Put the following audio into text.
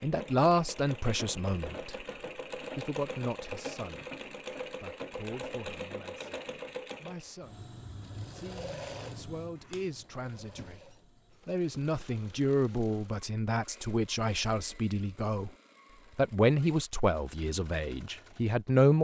In that last and precious moment, he forgot not his son, but called for him and said, "My son, see, this world is transitory. There is nothing durable but in that to which I shall speedily go." That when he was 12 years of age, he had no more